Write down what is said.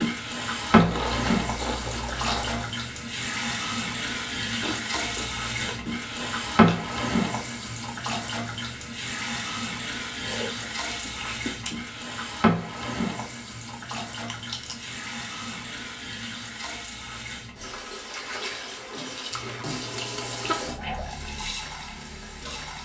(no speech)